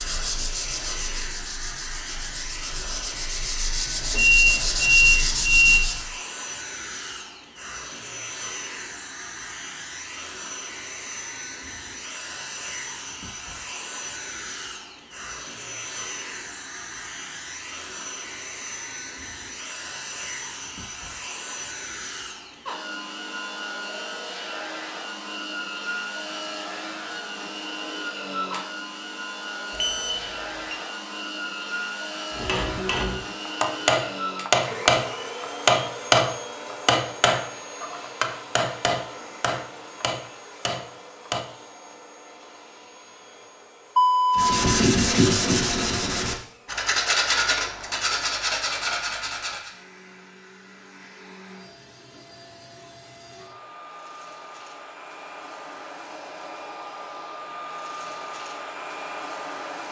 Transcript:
(no speech)